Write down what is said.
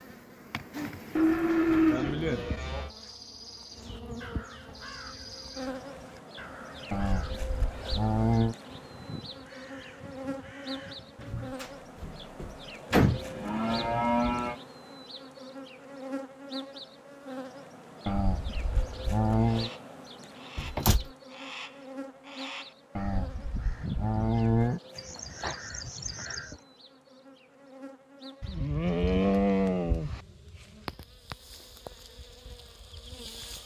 Ben biliyorum.